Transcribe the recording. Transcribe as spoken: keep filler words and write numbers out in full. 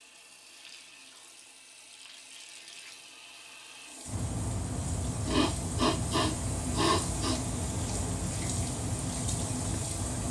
(no speech)